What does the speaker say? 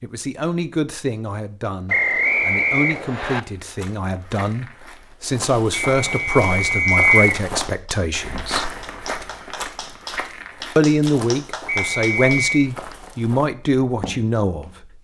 It was the only good thing I had done, and the only completed thing I had done since I was first apprised of my great expectations. Early in the week, or say Wednesday, you might do what you know of.